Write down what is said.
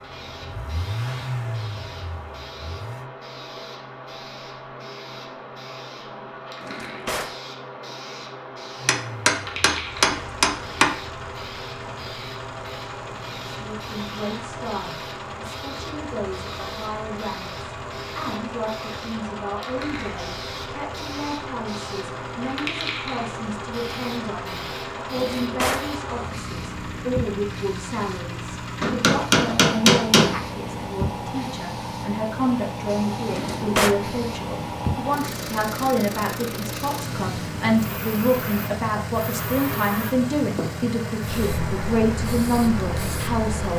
Great style, especially those at the higher ranks, and like the kings of our own day, kept in their palaces numbers of persons to attend on them, holding various offices, all with good salaries. The doctor and wearing packets toward the teacher, and her conduct during the year had been irreproachable. He wanted to tell Colin about Dicky's foxcroft and the rook and about what the springtime had been doing. He would procure the great of the number of his household.